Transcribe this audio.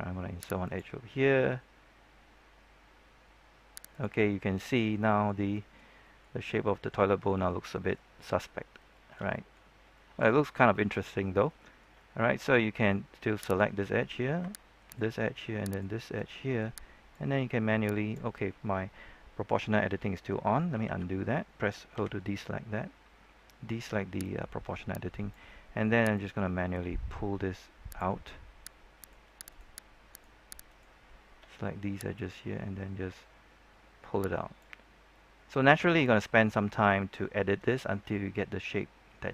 I'm going to insert one edge over here. Okay, you can see now the shape of the toilet bowl now looks a bit suspect, right? Well, it looks kind of interesting though. Alright, so you can still select this edge here, and then this edge here, and then you can manually, okay, my proportional editing is still on. Let me undo that. Press O to deselect that. Deselect the proportional editing, and then I'm just going to manually pull this out. Select these edges here, and then just pull it out. So naturally, you're going to spend some time to edit this until you get the shape that